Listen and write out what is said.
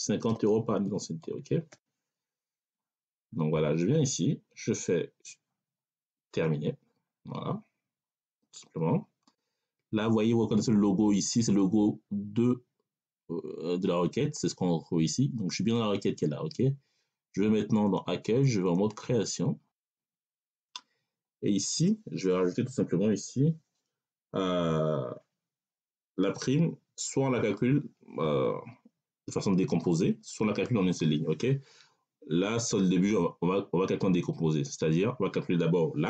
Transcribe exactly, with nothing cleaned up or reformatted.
cinquante euros par année d'ancienneté, ok? Donc voilà, je viens ici, je fais terminer, voilà, tout simplement. Là, vous voyez, vous reconnaissez le logo ici, c'est le logo de, euh, de la requête, c'est ce qu'on retrouve ici. Donc je suis bien dans la requête qui est là, ok? Je vais maintenant dans accueil, je vais en mode création. Et ici, je vais rajouter tout simplement ici euh, la prime, soit on la calcule euh, de façon décomposée, soit on la calcule en une seule ligne, ok? Là, sur le début, on va, on va calculer en décomposé, c'est-à-dire on va calculer d'abord la